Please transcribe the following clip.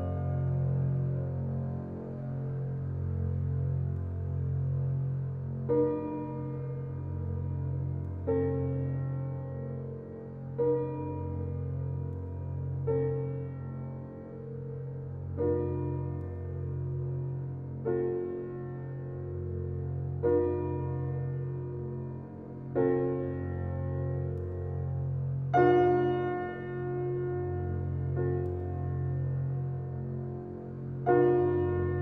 (no speech)